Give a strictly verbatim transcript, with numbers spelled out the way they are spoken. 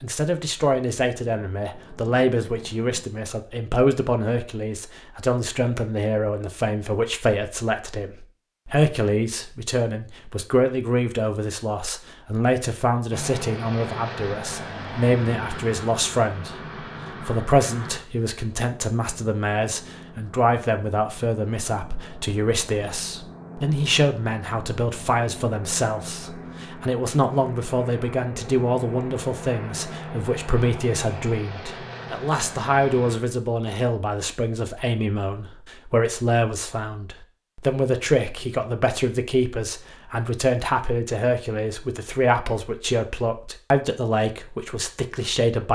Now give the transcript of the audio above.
Instead of destroying his hated enemy, the labours which Eurystheus had imposed upon Hercules had only strengthened the hero in the fame for which fate had selected him. Hercules, returning, was greatly grieved over this loss, and later founded a city in honour of Abderus, naming it after his lost friend. For the present, he was content to master the mares and drive them without further mishap to Eurystheus. Then he showed men how to build fires for themselves, and it was not long before they began to do all the wonderful things of which Prometheus had dreamed. At last the hydra was visible on a hill by the springs of Amymone, where its lair was found. Then with a trick he got the better of the keepers, and returned happily to Hercules with the three apples which he had plucked. Arrived at the lake, which was thickly shaded by